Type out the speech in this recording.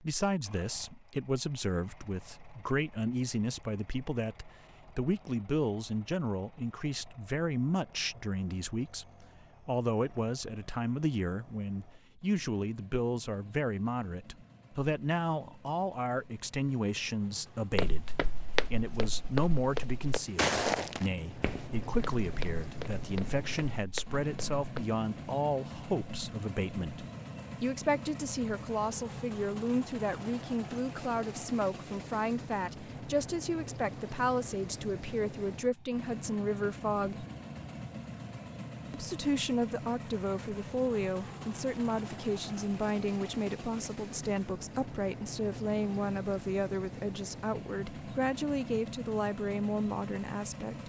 Besides this, it was observed with great uneasiness by the people that the weekly bills in general increased very much during these weeks, although it was at a time of the year when usually the bills are very moderate, so that now all our extenuations abated, and it was no more to be concealed. Nay, it quickly appeared that the infection had spread itself beyond all hopes of abatement. You expected to see her colossal figure loom through that reeking blue cloud of smoke from frying fat, just as you expect the Palisades to appear through a drifting Hudson River fog. Substitution of the octavo for the folio, and certain modifications in binding which made it possible to stand books upright instead of laying one above the other with edges outward, gradually gave to the library a more modern aspect.